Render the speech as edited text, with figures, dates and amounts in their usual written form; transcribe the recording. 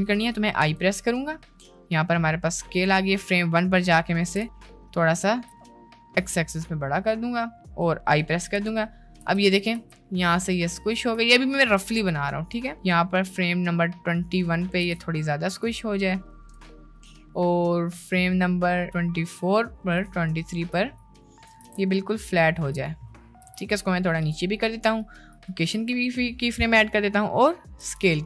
करनी है तो मैं आई प्रेस करूँगा। यहाँ पर हमारे पास स्केल आ गई। फ्रेम 1 पर जाके मैं इसे थोड़ा सा एक्स एक्सिस पे बड़ा कर दूंगा और आई प्रेस कर दूंगा। अब ये देखें यहाँ से ये स्क्विश हो गई। ये भी मैं रफली बना रहा हूँ, ठीक है। यहाँ पर फ्रेम नंबर 21 पे ये थोड़ी ज़्यादा स्क्विश हो जाए और फ्रेम नंबर 24 पर 23 पर ये बिल्कुल फ्लैट हो जाए, ठीक है। इसको मैं थोड़ा नीचे भी कर देता हूँ, लोकेशन की भी फ्रेम ऐड कर देता हूँ और स्केल